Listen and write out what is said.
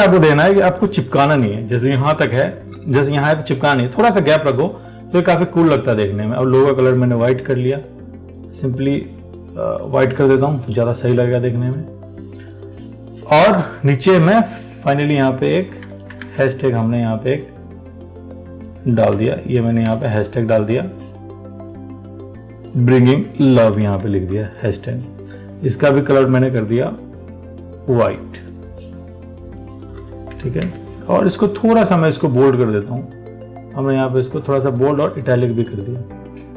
आपको देना है कि आपको चिपकाना नहीं है, जैसे यहाँ तक है, जैसे यहाँ है तो चिपकाना नहीं है, थोड़ा सा गैप रखो तो ये काफी कूल लगता है देखने में। अब लोगो का कलर मैंने व्हाइट कर लिया, सिंपली व्हाइट कर देता हूँ, ज्यादा सही लगेगा देखने में। और नीचे मैं फाइनली यहाँ पे एक हैशटैग हमने यहाँ पे एक डाल दिया, ये मैंने यहाँ पे हैशटैग डाल दिया, ब्रिंगिंग लव यहाँ पे लिख दिया हैशटैग। इसका भी कलर मैंने कर दिया व्हाइट, ठीक है। और इसको थोड़ा सा मैं इसको बोल्ड कर देता हूँ, हमने यहाँ पे इसको थोड़ा सा बोल्ड और इटैलिक भी कर दिया।